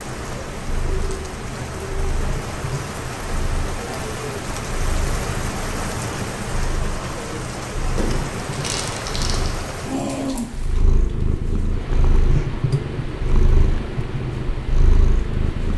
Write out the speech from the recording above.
(no speech)